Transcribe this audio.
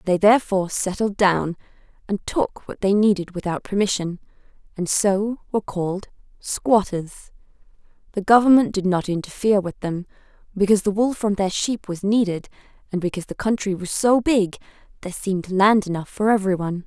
They therefore settled down and took what they needed without permission, and so were called squatters. The government did not interfere with them, because the wool from their sheep was needed, and because the country was so big, there seemed land enough for everyone.